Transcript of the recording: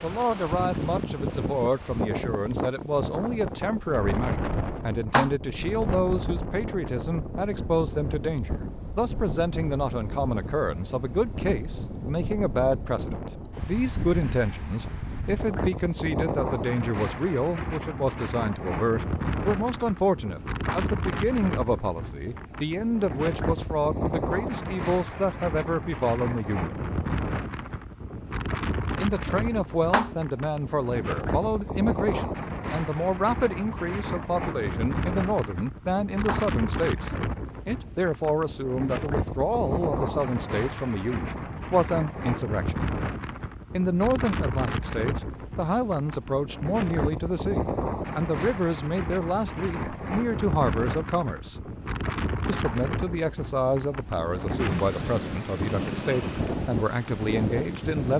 The law derived much of its support from the assurance that it was only a temporary measure and intended to shield those whose patriotism had exposed them to danger, thus presenting the not uncommon occurrence of a good case making a bad precedent. These good intentions, if it be conceded that the danger was real, which it was designed to avert, were most unfortunate, as the beginning of a policy, the end of which was fraught with the greatest evils that have ever befallen the Union. In the train of wealth and demand for labor followed immigration, and the more rapid increase of population in the northern than in the southern states. It therefore assumed that the withdrawal of the southern states from the Union was an insurrection. In the northern Atlantic states, the highlands approached more nearly to the sea, and the rivers made their last leap near to harbors of commerce. To submit to the exercise of the powers assumed by the President of the United States and were actively engaged in levying